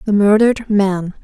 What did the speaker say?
The Murdered Man